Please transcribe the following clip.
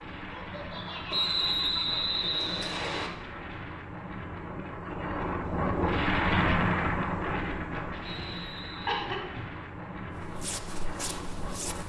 (no speech)